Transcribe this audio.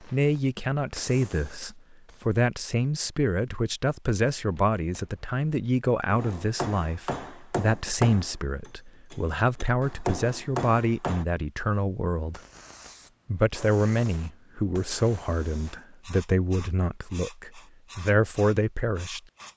Nay, ye cannot say this. For that same Spirit which doth possess your bodies at the time that ye go out of this life, that same Spirit will have power to possess your body in that eternal world. But there were many who were so hardened that they would not look. Therefore they perished.